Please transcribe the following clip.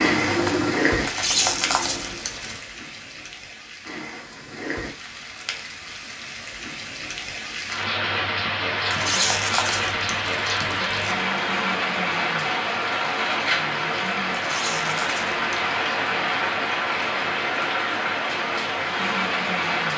(no speech)